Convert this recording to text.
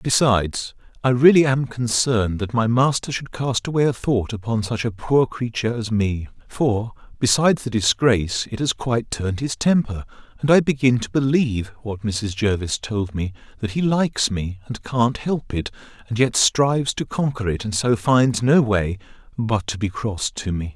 Besides, I really am concerned that my master should cast away a thought upon such a poor creature as me, for, besides the disgrace, it has quite turned his temper, and I begin to believe what Mrs. Jervis told me, that he likes me and can't help it, and yet strives to conquer it, and so finds no way but to be cross to me.